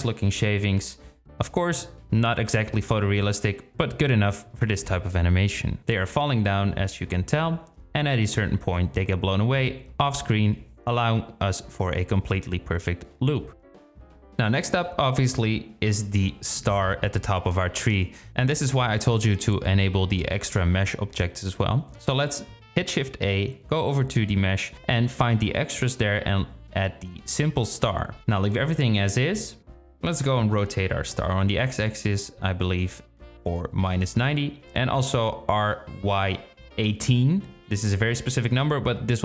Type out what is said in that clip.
looking shavings. Of course, not exactly photorealistic, but good enough for this type of animation. They are falling down, as you can tell, and at a certain point they get blown away off screen, allowing us for a completely perfect loop. Now next up obviously is the star at the top of our tree, and this is why I told you to enable the extra mesh objects as well. So let's hit Shift A, go over to the mesh and find the extras there and add the simple star. Now leave everything as is. Let's go and rotate our star on the x-axis, I believe, for -90, and also our y18. This is a very specific number, but this